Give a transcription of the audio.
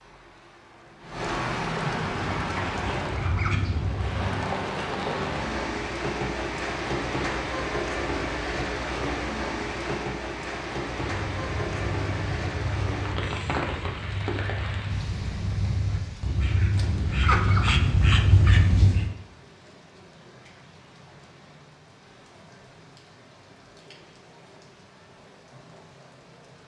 (no speech)